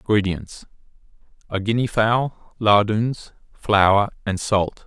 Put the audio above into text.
Ingredients: a guinea fowl, lardons, flour and salt.